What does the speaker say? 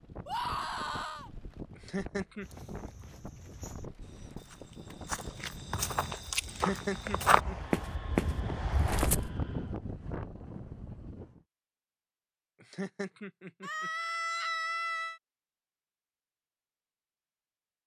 (no speech)